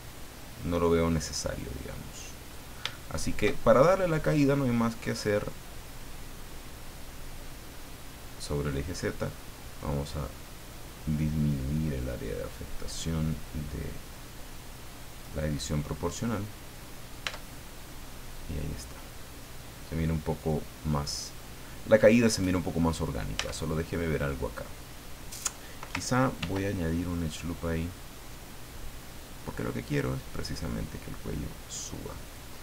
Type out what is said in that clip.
no lo veo necesario, digamos. Así que para darle la caída no hay más que hacer. Sobre el eje Z vamos a disminuir el área de afectación de la edición proporcional, y ahí está. Se mira un poco más, la caída se mira un poco más orgánica. Solo déjeme ver algo acá. Quizá voy a añadir un edge loop ahí, porque lo que quiero es precisamente que el cuello suba.